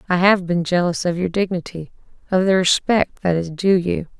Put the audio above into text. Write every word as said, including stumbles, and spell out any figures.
I have been jealous of your dignity, of the respect that is due you.